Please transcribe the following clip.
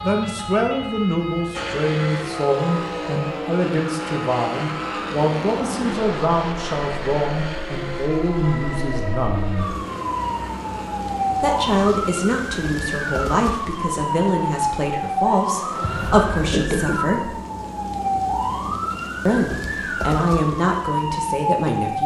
Then swell the noble strain with song and elegance divine, while goddesses around shall throng and all muses none. That child is not to lose her whole life because a villain has played her false. Of course she'll suffer. And I am not going to say that my nephew